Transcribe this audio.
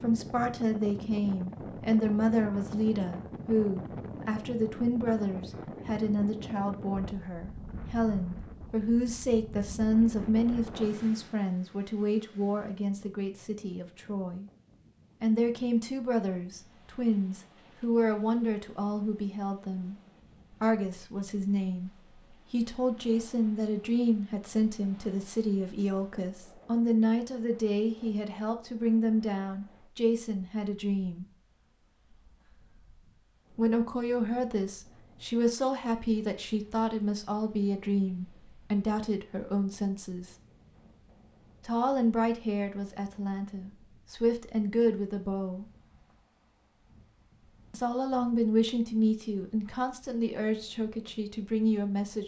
From Sparta they came, and their mother was Leda, who, after the twin brothers, had another child born to her, Helen, for whose sake the sons of many of Jason's friends were to wage war against the great city of Troy. And there came 2 brothers, twins, who were a wonder to all who beheld them. Argus was his name. He told Jason that a dream had sent him to the city of Iolcus. On the night of the day he had helped to bring them down, Jason had a dream. When Okoyo heard this, she was so happy that she thought it must all be a dream, and doubted her own senses. Tall and bright-haired was Atalanta, swift and good with the bow. Has all along been wishing to meet you, and constantly urged Chokichi to bring you a message